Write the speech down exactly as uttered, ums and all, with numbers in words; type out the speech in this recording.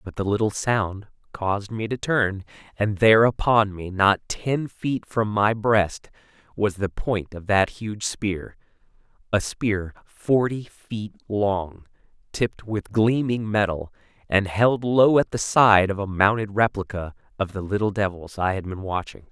but the little sound caused me to turn, and there upon me, not ten feet from my breast, was the point of that huge spear, a spear forty feet long, tipped with gleaming metal, and held low at the side of a mounted replica of the little devils I had been watching.